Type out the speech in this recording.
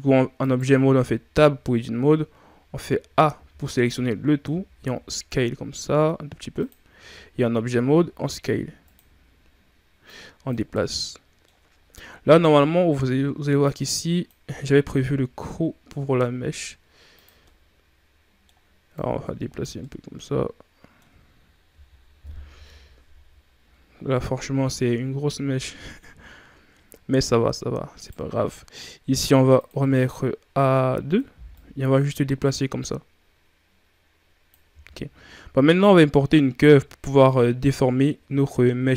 Pour un objet mode, on fait Tab pour Edit Mode, on fait A pour sélectionner le tout, et on scale comme ça, un tout petit peu. Et en objet mode, on scale. On déplace. Là, normalement, vous allez voir qu'ici, j'avais prévu le crew pour la mèche. Alors, on va déplacer un peu comme ça. Là, franchement, c'est une grosse mèche. Mais ça va, c'est pas grave. Ici, on va remettre A2. Et on va juste déplacer comme ça. Ok. Bon, maintenant, on va importer une curve pour pouvoir déformer notre mèche.